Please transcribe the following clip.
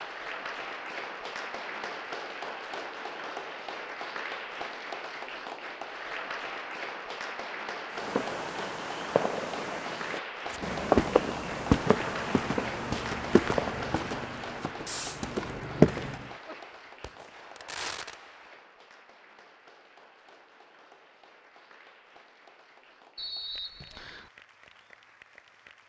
(no speech)